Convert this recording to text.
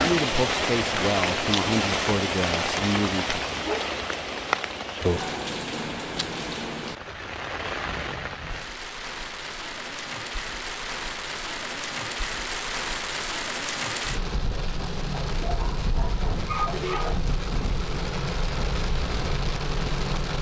Only the book space well from 100 photographs and movie footage. Cool.